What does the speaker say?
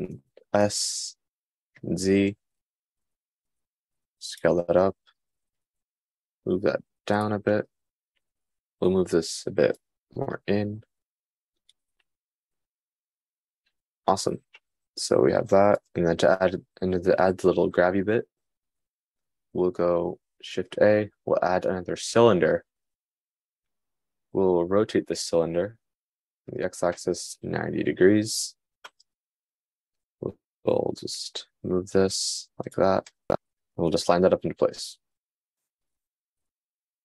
S, Z, scale that up, move that down a bit. We'll move this a bit more in. Awesome. So we have that, and then to add the little grabby bit, we'll go Shift A, we'll add another cylinder. We'll rotate the cylinder, the x-axis 90 degrees. We'll just move this like that. We'll just line that up into place.